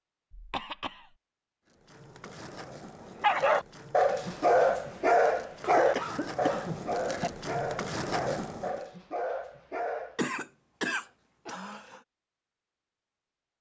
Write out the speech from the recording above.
(no speech)